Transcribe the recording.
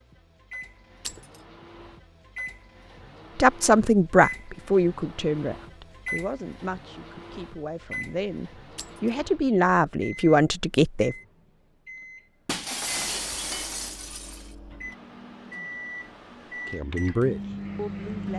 Tapped something bright before you could turn round. There wasn't much you could keep away from then. You had to be lively if you wanted to get there. Camden Bridge.